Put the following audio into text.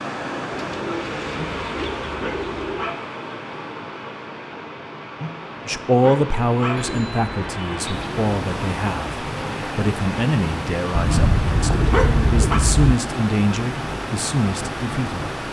All the powers and faculties with all that they have. But if an enemy dare rise up against it, is the soonest endangered, the soonest defeated.